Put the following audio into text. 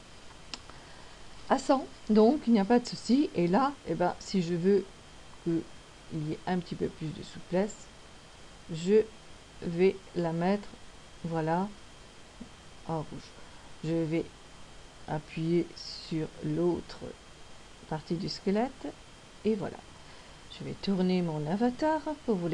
à 100, donc il n'y a pas de souci. Et là, eh ben, si je veux qu'il y ait un petit peu plus de souplesse, je vais la mettre, voilà, en rouge. Je vais appuyer sur l'autre partie du squelette et voilà. Je vais tourner mon avatar pour vous